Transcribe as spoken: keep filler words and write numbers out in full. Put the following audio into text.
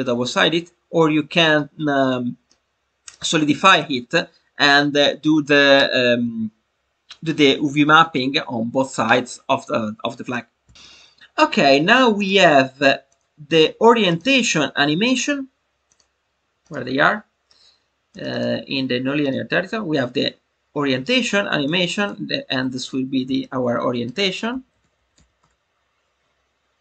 double-sided, or you can um, solidify it and uh, do the um, do the U V mapping on both sides of the of the flag. Okay, now we have uh, the orientation animation. Where they are uh, in the nonlinear territory, we have the orientation animation, the, and this will be the our orientation.